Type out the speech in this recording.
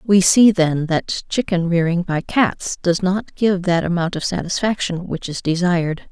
We see then that chicken rearing by cats does not give that amount of satisfaction which is desired.